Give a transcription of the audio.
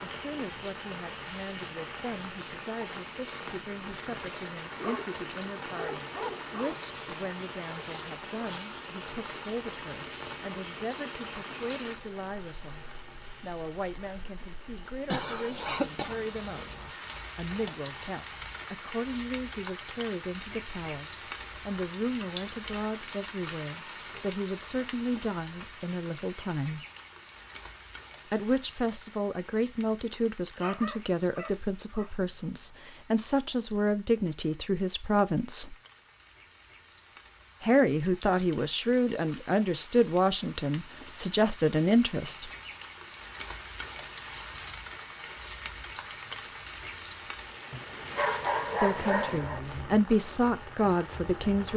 As soon as what he had commanded was done, he desired his sister to bring his supper to him into the inner parlour; which when the damsel had done, he took hold of her, and endeavoured to persuade her to lie with him. Now a white man can conceive great operations and carry them out; a negro can't. Accordingly he was carried into the palace, and the rumour went abroad everywhere that he would certainly die in a little time. At which festival a great multitude was gotten together of the principal persons, and such as were of dignity through his province. Harry, who thought he was shrewd and understood Washington, suggested an interest. Their country, and besought God for the king's